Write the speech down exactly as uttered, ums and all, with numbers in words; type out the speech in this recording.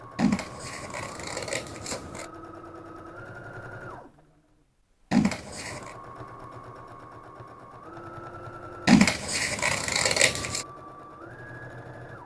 (no speech)